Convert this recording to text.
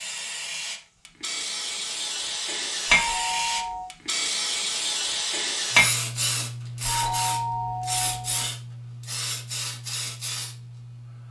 (no speech)